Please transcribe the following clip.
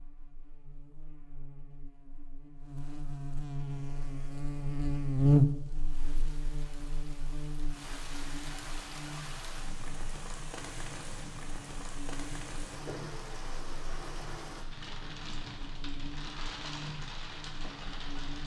(no speech)